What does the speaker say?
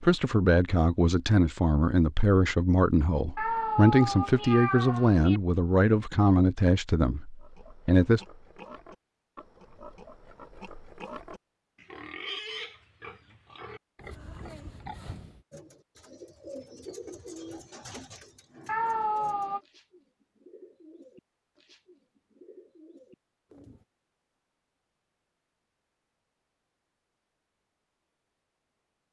Christopher Badcock was a tenant farmer in the parish of Martinhull, renting some 50 acres of land with a right of common attached to them. And at this